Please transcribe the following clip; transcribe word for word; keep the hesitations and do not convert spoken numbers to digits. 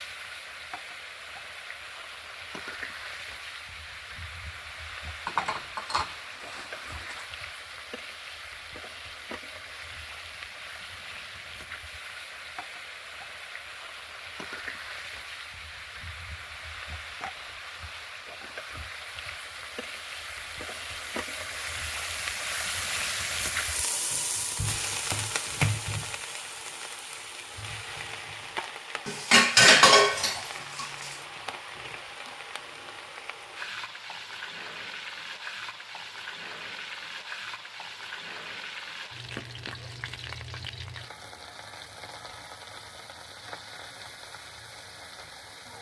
(no speech)